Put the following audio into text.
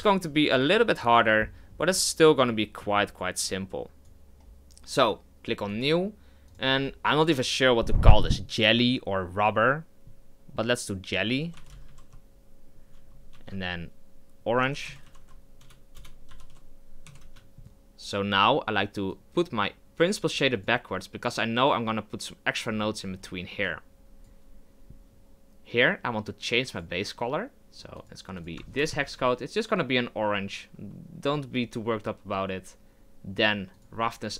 It's going to be a little bit harder, but it's still going to be quite simple. So click on new, and I'm not even sure what to call this, jelly or rubber, but let's do jelly. And then orange. So now I like to put my principal shader backwards, because I know I'm gonna put some extra nodes in between here. Here I want to change my base color, so it's gonna be this hex code. It's just gonna be an orange. Don't be too worked up about it. Then roughness